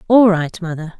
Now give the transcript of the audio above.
All right, Mother.